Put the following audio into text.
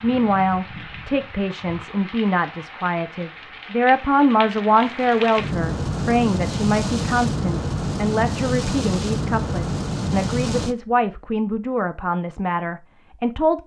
Meanwhile, take patience and be not disquieted." Thereupon Marzawan farewelled her, praying that she might be constant, and left her repeating these couplets, and agreed with his wife Queen Budur upon this matter, and told